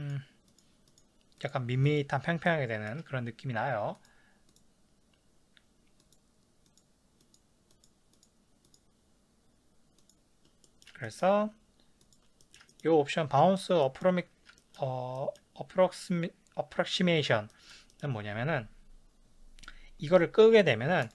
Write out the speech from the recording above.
약간 밋밋한 평평하게 되는 그런 느낌이 나요. 그래서 이 옵션 바운스 어프록시메이션은 뭐냐면은 이거를 끄게 되면은